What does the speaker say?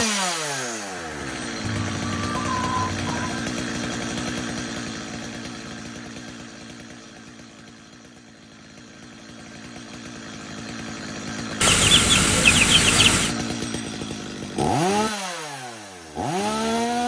(no speech)